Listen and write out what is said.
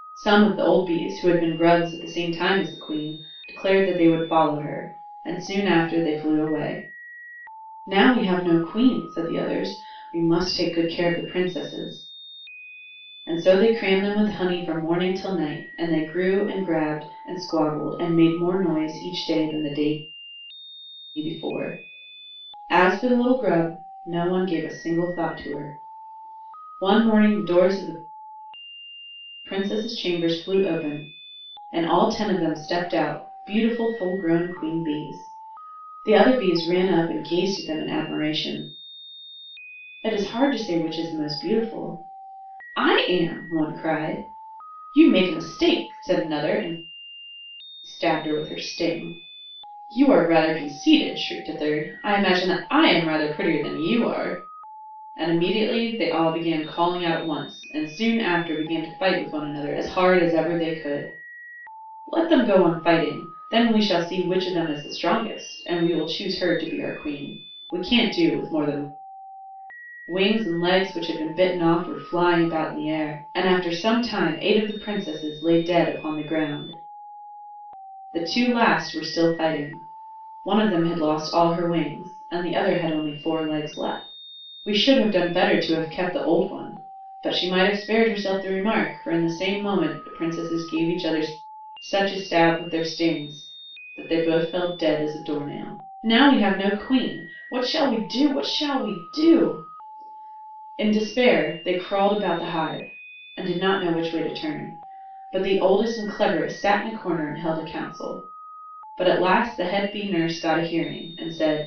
Some of the old Bees, who had been Grubs at the same time as the Queen, declared that they would follow her, and soon after they flew away. "Now we have no Queen," said the others, "we must take good care of the Princesses." And so they crammed them with honey from morning till night, and they grew and grabbed and squabbled and made more noise each day than the day before. As for the little Grub, no one gave a single thought to her. One morning the doors of the Princesses' chambers flew open, and all 10 of them stepped out, beautiful full-grown Queen Bees. The other Bees ran up and gazed at them in admiration. "It is hard to say which is the most beautiful." "I am!" one cried. "You make a mistake," said another, and stabbed her with her sting. "You are rather conceited," shrieked a third. "I imagine that I am rather prettier than you are." And immediately they all began calling out at once, and soon after began to fight with one another as hard as ever they could. "Let them go on fighting, then we shall see which of them is the strongest, and we will choose her to be our Queen. We can't do with more than." Wings and legs which had been bitten off were flying about in the air, and after some time 8 of the Princesses lay dead upon the ground. The 2 last were still fighting. One of them had lost all her wings, and the other had only 4 legs left. "We should have done better to have kept the old one." But she might have spared herself the remark, for in the same moment the Princesses gave each other such a stab with their stings that they both fell dead as a doornail. "Now we have no Queen! What shall we do? What shall we do?" In despair they crawled about the hive, and did not know which way to turn. But the oldest and cleverest sat in a corner and held a council. But at last the head Bee Nurse got a hearing, and said,